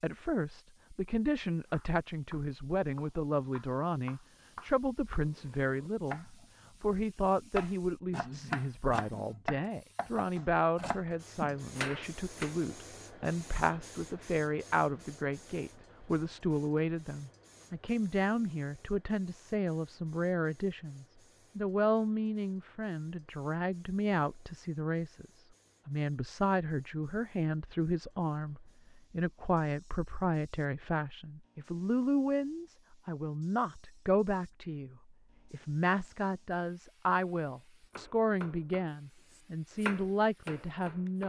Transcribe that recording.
At first, the condition attaching to his wedding with the lovely Dorani troubled the prince very little, for he thought that he would at least see his bride all day. Dorani bowed her head silently as she took the lute, and passed with the fairy out of the great gate, where the stool awaited them. I came down here to attend a sale of some rare editions. The well-meaning friend dragged me out to see the races. A man beside her drew her hand through his arm in a quiet, proprietary fashion. If Lulu wins, I will not go back to you. If Mascot does, I will. Scoring began, and seemed likely to have no